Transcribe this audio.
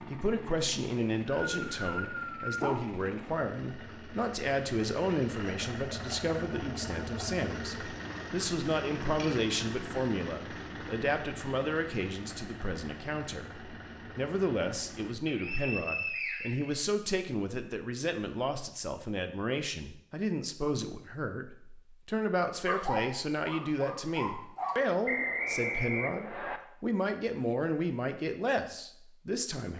He put a question in an indulgent tone, as though he were inquiring, not to add to his own information, but to discover the extent of Sam's. This was not improvisation, but formula, adapted from other occasions to the present encounter. Nevertheless, it was new to Penrod, and he was so taken with it that resentment lost itself in admiration. "I didn't suppose it would hurt. Turnabout's fair play, so now you do that to me." "Well," said Penrod, "we might get more and we might get less. This time,